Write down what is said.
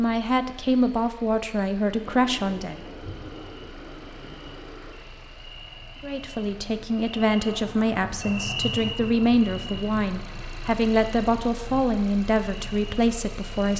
My head came above water. I heard a crash on deck. Gratefully taking advantage of my absence to drink the remainder of the wine, having let the bottle fall in the endeavour to replace it before I